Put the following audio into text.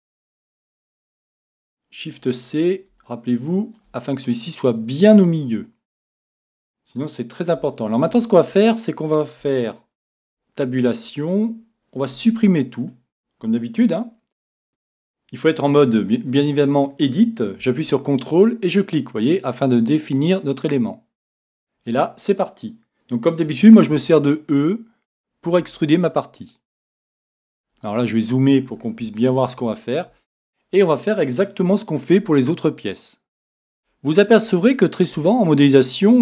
Shift C, rappelez-vous, afin que celui-ci soit bien au milieu. Sinon, c'est très important. Alors maintenant, ce qu'on va faire, c'est qu'on va faire tabulation. On va supprimer tout, comme d'habitude. Il faut être en mode, bien évidemment, Edit. J'appuie sur CTRL et je clique, vous voyez, afin de définir notre élément. Et là, c'est parti. Donc, comme d'habitude, moi, je me sers de E pour extruder ma partie. Alors là, je vais zoomer pour qu'on puisse bien voir ce qu'on va faire. Et on va faire exactement ce qu'on fait pour les autres pièces. Vous apercevrez que très souvent, en modélisation,